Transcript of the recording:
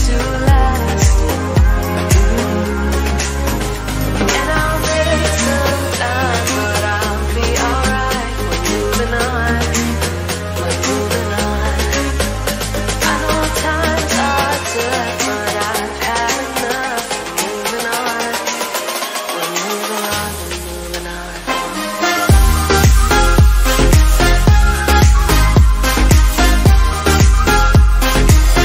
to last. And I'll take some time, but I'll be alright. We're moving on, we're moving on. I know times are tough, but I've had enough. We're moving on, we're moving on, we're moving on.